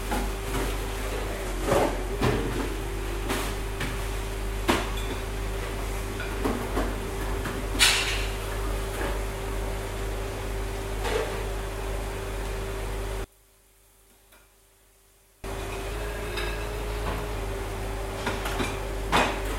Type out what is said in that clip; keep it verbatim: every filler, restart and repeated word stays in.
(no speech)